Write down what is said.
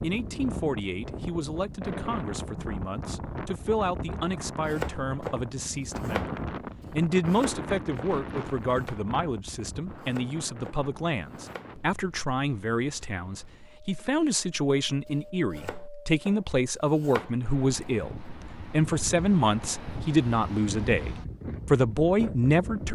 In 1848, he was elected to Congress for 3 months to fill out the unexpired term of a deceased member, and did most effective work with regard to the mileage system and the use of the public lands. After trying various towns, he found a situation in Erie, taking the place of a workman who was ill, and for 7 months he did not lose a day, for the boy never turned